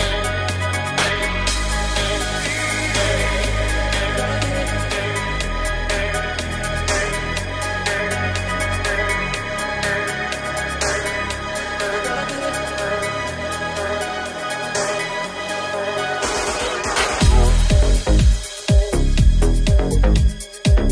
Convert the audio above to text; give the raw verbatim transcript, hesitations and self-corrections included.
(no speech)